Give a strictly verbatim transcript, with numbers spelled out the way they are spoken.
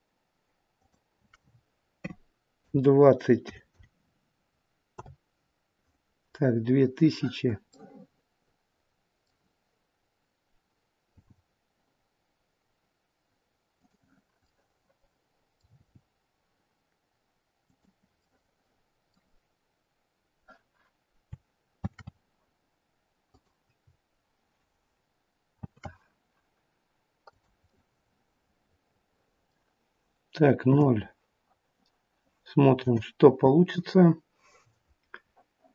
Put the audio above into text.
двадцать. Так, две тысячи. Так, ноль. Смотрим, что получится.